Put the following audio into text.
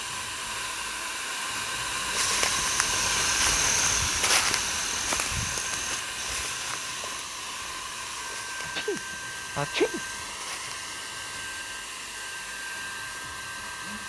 Achim.